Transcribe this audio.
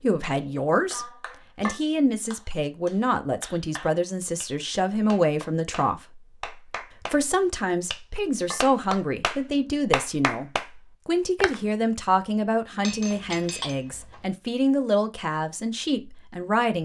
You have had yours?" And he and Mrs. Pig would not let Squinty's brothers and sisters shove him away from the trough. For sometimes pigs are so hungry that they do this, you know. Squinty could hear them talking about hunting the hens' eggs and feeding the little calves and sheep and riding